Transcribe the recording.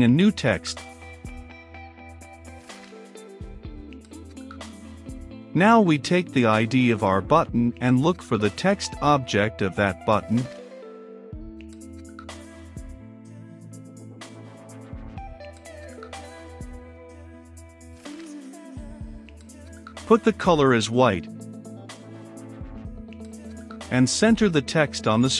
a new text. Now we take the ID of our button and look for the text object of that button. Put the color as white and center the text on the